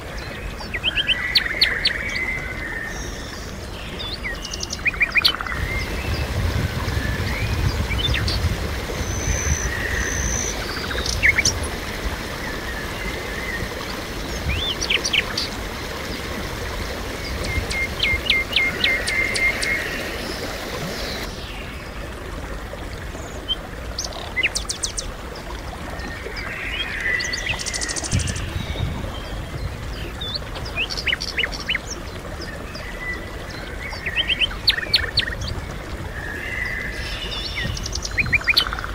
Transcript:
(no speech)